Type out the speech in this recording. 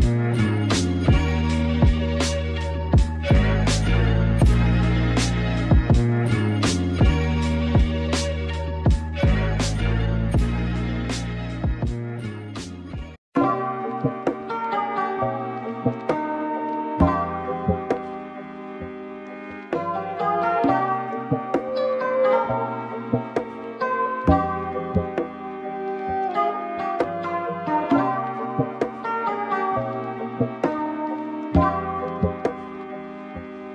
(no speech)